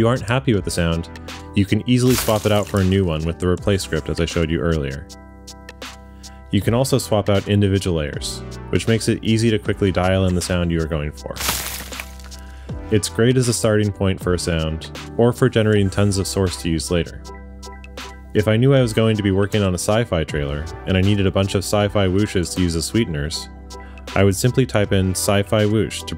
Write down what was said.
you aren't happy with the sound, you can easily swap it out for a new one with the replace script as I showed you earlier. You can also swap out individual layers, which makes it easy to quickly dial in the sound you are going for. It's great as a starting point for a sound, or for generating tons of source to use later. If I knew I was going to be working on a sci-fi trailer, and I needed a bunch of sci-fi whooshes to use as sweeteners, I would simply type in sci-fi whoosh to